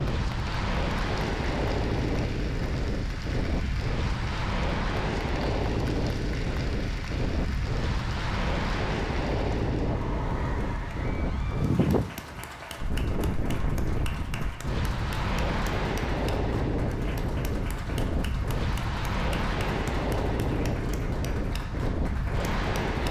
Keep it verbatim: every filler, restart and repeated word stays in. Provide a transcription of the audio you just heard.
(no speech)